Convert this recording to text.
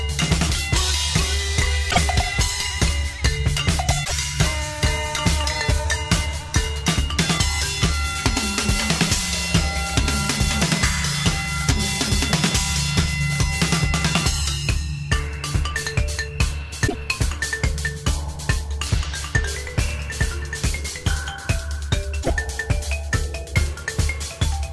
(no speech)